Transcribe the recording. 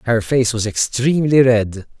Her face was extremely red.